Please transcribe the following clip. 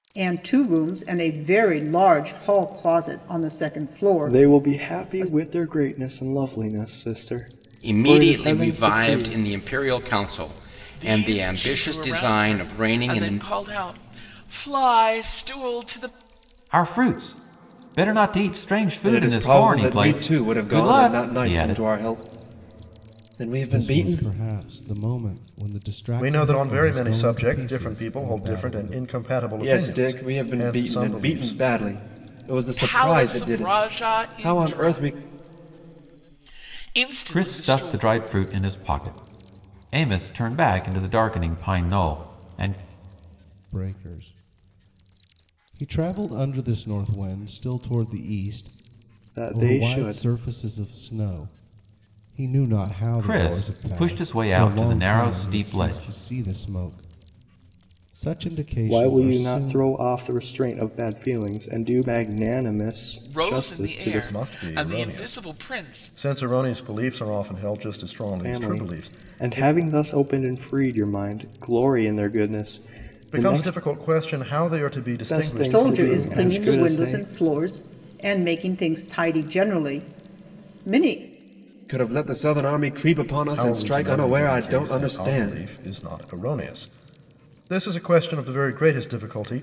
and 2 rooms and a very large hall closet on the 2nd floor. They will be happy with their greatness and loveliness, sister. Immediately revived in the Imperial Council, and the ambitious design of reigning in... And called out, "Fly, stool to the..." Our fruits. Better not to eat strange food in this foreign place. We too would have gone in that night into our help. Then we have been beaten. Perhaps the moment when the distraction. We know that on very many subjects, different people hold different and incompatible opinions. Yes, Dick, we have been beaten and beaten badly. It was the surprise that did it. How on earth we... Chris stuffed the dried fruit in his pocket. Amos turned back into the darkening pine knoll and... Breakers. He traveled under this north wind, still toward the east, over wide surfaces of snow. He knew not how the hours had passed. Pushed his way out to the narrow, steep ledge. To see the smoke. Such indication. Why will you not throw off the restraint of bad feelings and do magnanimous justice to this? And the invisible prince. Since erroneous beliefs are often held just as strongly as true beliefs. And having thus opened and freed your mind, glory in their goodness. Becomes a difficult question how they are to be distinguished. The soldier is cleaning the windows and floors and making things tidy generally. Many could have let the Southern Army creep upon us and strike unaware. I don't understand. Is not erroneous. This is a question of the very greatest difficulty.